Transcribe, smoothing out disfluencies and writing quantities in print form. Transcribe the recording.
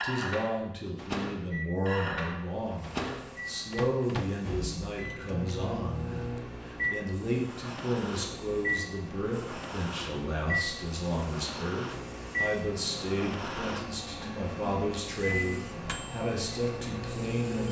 'Tis long till eve and morn are gone, slow the endless night comes on, and late to fullness grows the birth that shall last as long as earth. I but stayed 'prenticed to my father's trade, had I stuck to plain and